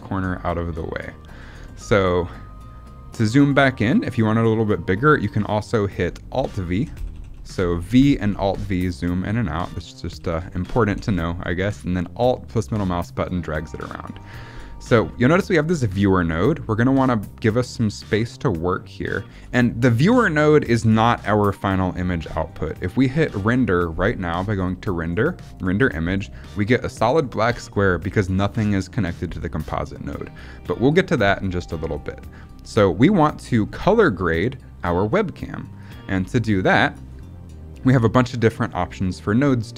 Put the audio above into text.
corner out of the way. So to zoom back in, if you want it a little bit bigger, you can also hit Alt-V. So V and Alt-V zoom in and out. It's just important to know, I guess. And then Alt plus middle mouse button drags it around. So you'll notice we have this viewer node. We're gonna wanna give us some space to work here. And the viewer node is not our final image output. If we hit render right now by going to render image, we get a solid black square because nothing is connected to the composite node. But we'll get to that in just a little bit. So we want to color grade our webcam. And to do that, we have a bunch of different options for nodes